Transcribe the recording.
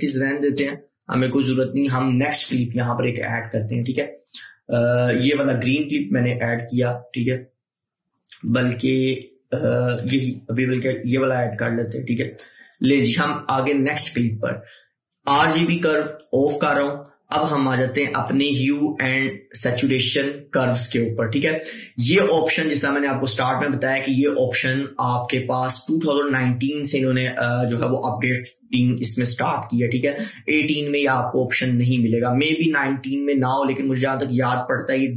Please रहने देते हैं, हमें कोई जरूरत नहीं। हम नेक्स्ट क्लिप यहाँ पर एक ऐड करते हैं, ठीक है। ये वाला ग्रीन क्लिप मैंने ऐड किया, ठीक है, बल्कि यही अभी बल्कि ये वाला ऐड कर लेते हैं, ठीक है। ले जी हम आगे नेक्स्ट क्लिप पर RGB कर्व ऑफ कर रहा हूं। अब हम आ जाते हैं अपने ह्यू एंड सैचुरेशन कर्व्स के ऊपर, ठीक है। ये ऑप्शन जैसा मैंने आपको स्टार्ट में बताया कि ये ऑप्शन आपके पास 2019 से इन्होंने जो है वो अपडेटिंग इसमें स्टार्ट की है, ठीक है। 18 में ये आपको ऑप्शन नहीं मिलेगा, मे बी 19 में ना हो, लेकिन मुझे जहां तक याद पड़ता है ये